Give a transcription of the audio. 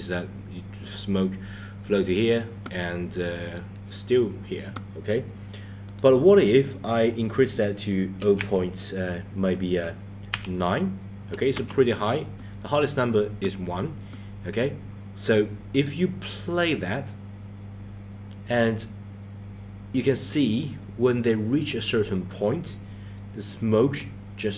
is that smoke flow to here and still here, okay? But what if I increase that to 0.9? Okay, it's pretty high. The hardest number is 1. Okay, so if you play that, and you can see when they reach a certain point, the smoke just